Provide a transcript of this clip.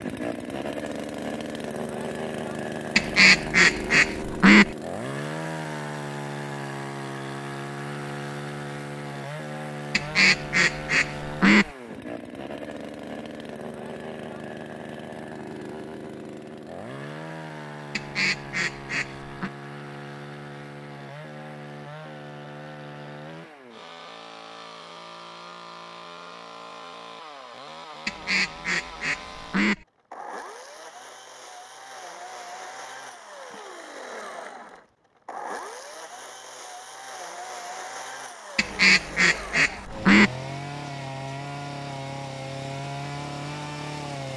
(no speech)